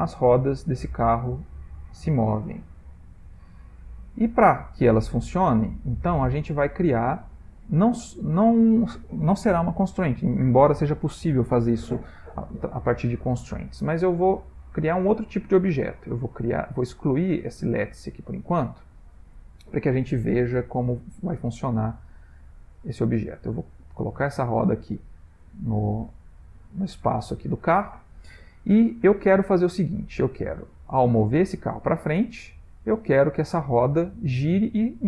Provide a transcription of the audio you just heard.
as rodas desse carro se movem. E para que elas funcionem, então a gente vai criar, não será uma constraint, embora seja possível fazer isso a partir de constraints, mas eu vou criar um outro tipo de objeto. Eu vou excluir esse let's aqui por enquanto, para que a gente veja como vai funcionar esse objeto. Eu vou colocar essa roda aqui no espaço aqui do carro, e eu quero fazer o seguinte: eu quero, ao mover esse carro para frente, eu quero que essa roda gire e